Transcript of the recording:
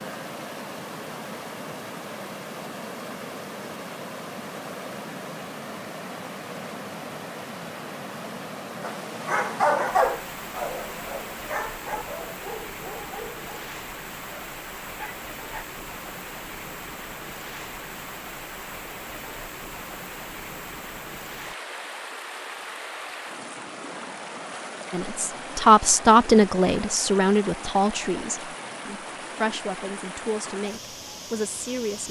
minutes. Top stopped in a glade surrounded with tall trees. Fresh weapons and tools to make was a serious